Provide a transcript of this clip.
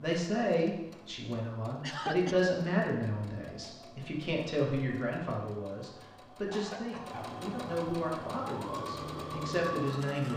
They say, she went on, that it doesn't matter nowadays if you can't tell who your grandfather was. But just think, we don't know who our father was, except that his name was